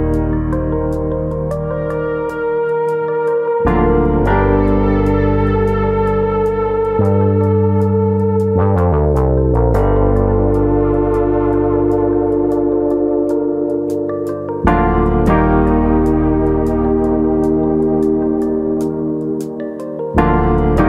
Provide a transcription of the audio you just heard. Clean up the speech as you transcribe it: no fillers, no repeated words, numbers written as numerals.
(no speech)